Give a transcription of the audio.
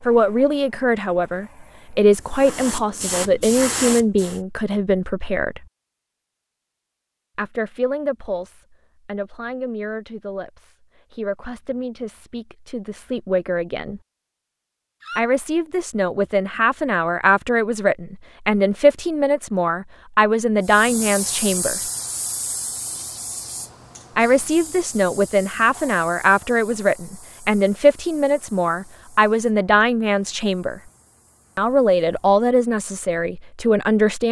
For what really occurred, however, it is quite impossible that any human being could have been prepared. After feeling the pulse and applying a mirror to the lips, he requested me to speak to the sleepwaker again. I received this note within half an hour after it was written, and in 15 minutes more, I was in the dying man's chamber. I received this note within half an hour after it was written, and in 15 minutes more, I was in the dying man's chamber. Now related all that is necessary to an understanding